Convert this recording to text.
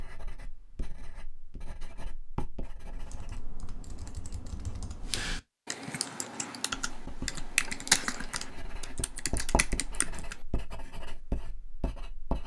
(no speech)